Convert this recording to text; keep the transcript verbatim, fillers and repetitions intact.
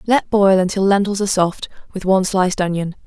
Let boil until lentils are soft with one sliced onion.